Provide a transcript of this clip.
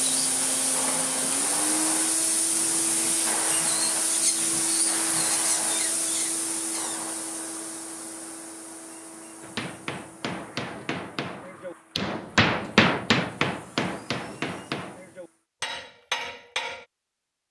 (no speech)